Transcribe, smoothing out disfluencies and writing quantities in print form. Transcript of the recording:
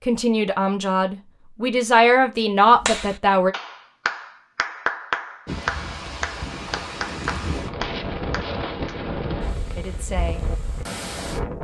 continued Amjad. We desire of thee naught but that thou wert say.